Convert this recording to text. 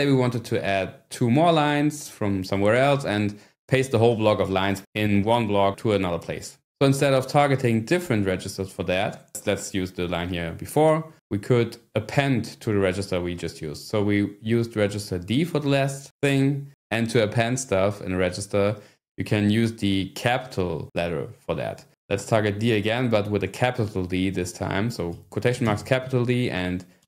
we wanted to add 2 more lines from somewhere else and paste the whole block of lines in one block to another place. So instead of targeting different registers for that, let's use the line here before, we could append to the register we just used. So we used register D for the last thing, and to append stuff in a register, you can use the capital letter for that. Let's target D again, but with a capital D this time. So quotation marks capital D and